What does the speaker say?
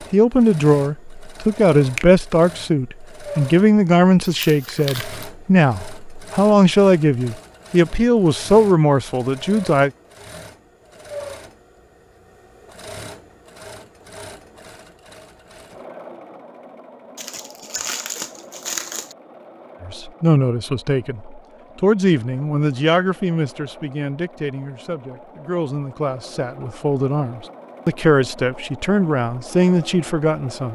He opened a drawer, took out his best dark suit, and giving the garments a shake, said, "Now, how long shall I give you?" The appeal was so remorseful that Jude's eyes... No notice was taken. Towards evening, when the geography mistress began dictating her subject, the girls in the class sat with folded arms. The carriage steps, she turned round, saying that she'd forgotten something.